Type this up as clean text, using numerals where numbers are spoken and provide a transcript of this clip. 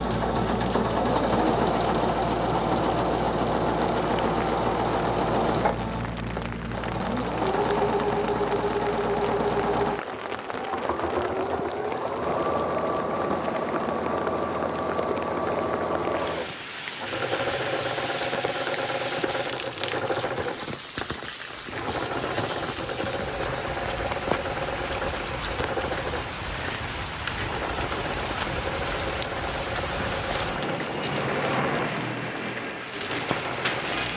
(no speech)